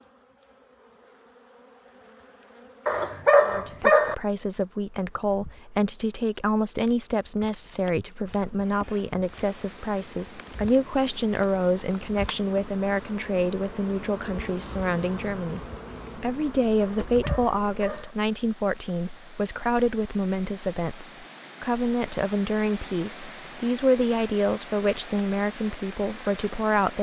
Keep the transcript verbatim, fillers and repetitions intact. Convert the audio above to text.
to fix the prices of wheat and coal, and to take almost any steps necessary to prevent monopoly and excessive prices. A new question arose in connection with American trade with the neutral countries surrounding Germany. Every day of the fateful August nineteen fourteen was crowded with momentous events. Covenant of enduring peace, these were the ideals for which the American people were to pour out their